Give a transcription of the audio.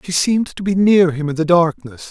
He seemed to be near him in the darkness.